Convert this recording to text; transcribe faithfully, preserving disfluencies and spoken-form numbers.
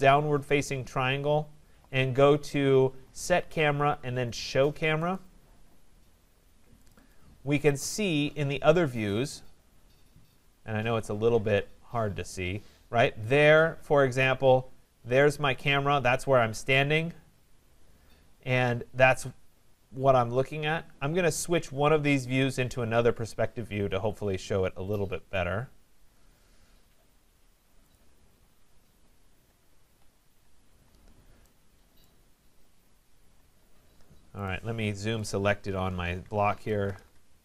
downward facing triangle and go to set camera and then show camera, we can see in the other views, and I know it's a little bit hard to see, right? There, for example, there's my camera. That's where I'm standing, and that's what I'm looking at. I'm going to switch one of these views into another perspective view to hopefully show it a little bit better. All right, let me zoom selected on my block here.